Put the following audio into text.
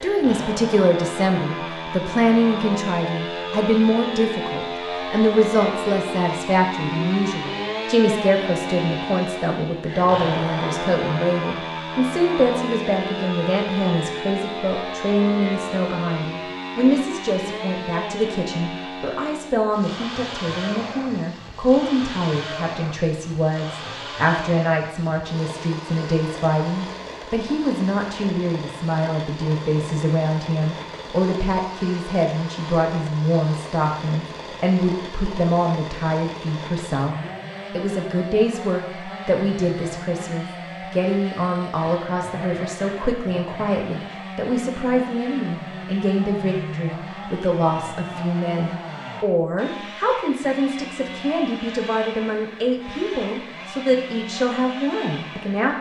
During this particular December, the planning and contriving had been more difficult, and the results less satisfactory than usual. Jimmy Scarecrow stood in the corn stubble with the doll baby under his coat and waited, and soon Betsy was back again with Aunt Hannah's crazy quilt trailing in the snow behind her. When Mrs. Joseph went back to the kitchen, her eyes fell on the heaped-up table in the corner. Cold and tired Captain Tracy was, after a night's march in the streets and a day's fighting, but he was not too weary to smile at the dear faces around him, or to pat Kitty's head when she brought his warm stockings, and would put them on the tired feet herself. It was a good day's work that we did this Christmas, getting the army all across the river so quickly and quietly that we surprised the enemy and gained a victory with the loss of few men. Or, how can 7 sticks of candy be divided among 8 people so that each shall have one, like an apple?